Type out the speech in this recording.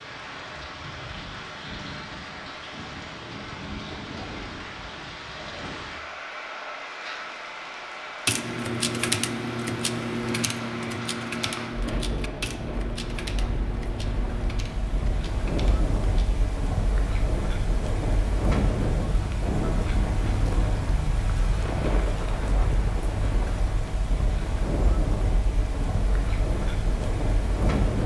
(no speech)